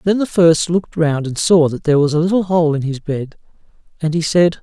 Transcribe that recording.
Then the first looked round and saw that there was a little hole in his bed, and he said,